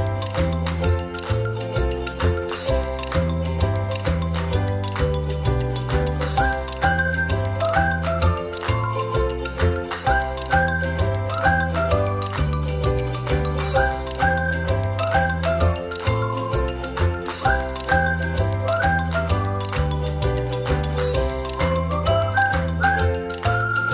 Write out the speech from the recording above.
(no speech)